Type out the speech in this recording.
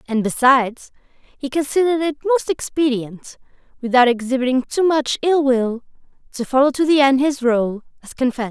And besides, he considered it most expedient, without exhibiting too much ill will, to follow to the end his role as confessor.